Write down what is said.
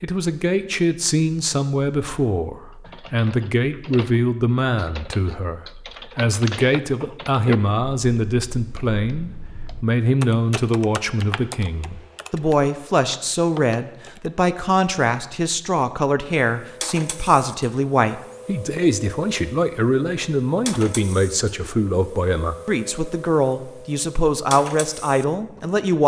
It was a gate she had seen somewhere before, and the gate revealed the man to her, as the gate of Ahimaaz in the distant plain made him known to the watchman of the king. The boy flushed so red that by contrast his straw-colored hair seemed positively white. He dazed if I should like a relation of mine to have been made such a fool of by Emma. Greets with the girl. Do you suppose I'll rest idle and let you walk